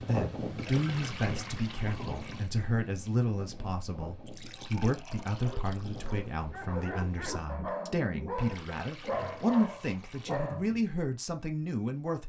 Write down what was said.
Then, doing his best to be careful and to hurt as little as possible, he worked the other part of the twig out from the underside. Staring, Peter Rabbit, one would think that you had really heard something new and worth